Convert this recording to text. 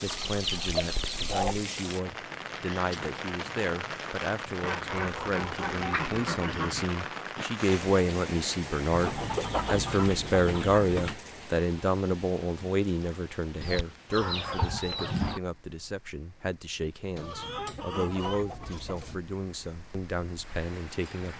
misplanted Jeanette, as I knew she would, denied that he was there, but afterwards, when I threatened to bring the police onto the scene, she gave way and let me see Bernard. As for Miss Berengaria, that indomitable old lady never turned a hair. Durham, for the sake of keeping up the deception, had to shake hands, although he loathed himself for doing so, putting down his pen and taking up